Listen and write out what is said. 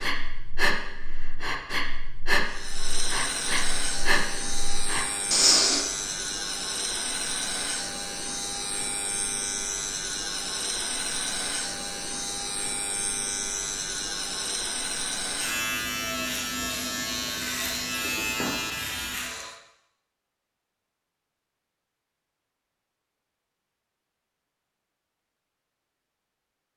(no speech)